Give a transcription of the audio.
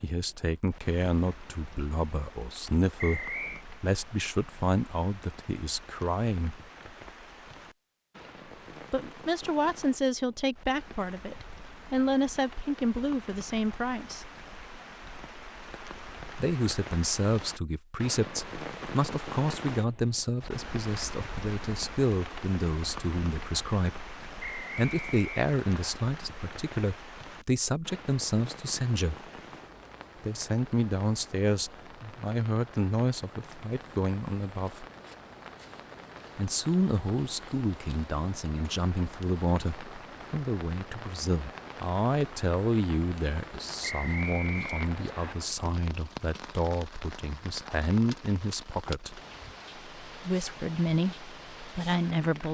He has taken care not to blubber or sniffle, lest we should find out that he is crying. But Mr. Watson says he'll take back part of it and let us have pink and blue for the same price. They who set themselves to give precepts must of course regard themselves as possessed of greater skill than those to whom they prescribe, and if they err in the slightest particular, they subject themselves to censure. They sent me downstairs. I heard the noise of a fight going on above. And soon a whole school came dancing and jumping through the water on their way to Brazil. I tell you, there is someone on the other side of that door putting his hand in his pocket, whispered Minnie, but I never believed